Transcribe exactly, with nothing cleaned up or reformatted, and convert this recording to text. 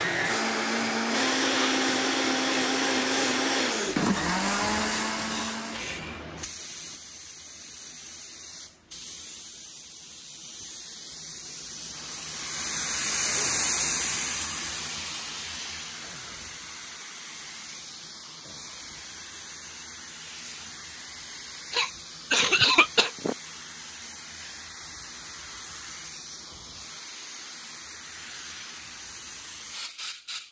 (no speech)